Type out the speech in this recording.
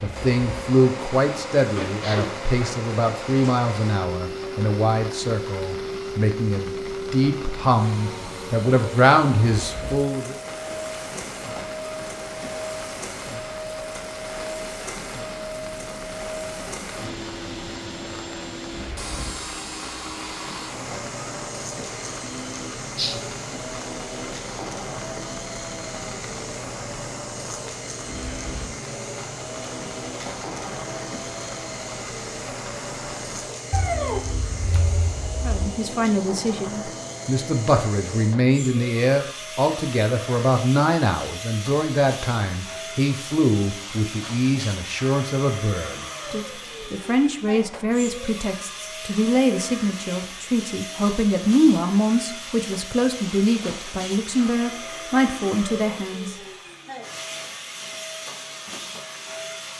The thing flew quite steadily at a pace of about 3 miles an hour in a wide circle, making a deep hum that would have drowned his full... His final decision. Mr. Butteridge remained in the air altogether for about 9 hours, and during that time he flew with the ease and assurance of a bird. The French raised various pretexts to delay the signature of the treaty, hoping that meanwhile Mons, which was closely beleaguered by Luxembourg, might fall into their hands.